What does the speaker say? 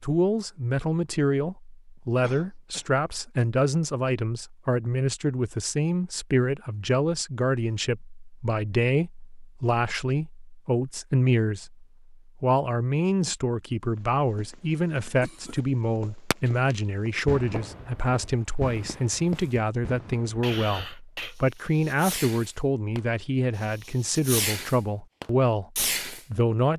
Tools, metal material, leather, straps, and dozens of items are administered with the same spirit of jealous guardianship by Day, Lashley, Oates, and Mears, while our main storekeeper Bowers even affects to bemoan imaginary shortages. I passed him twice and seemed to gather that things were well, but Crean afterwards told me that he had had considerable trouble. Well, though not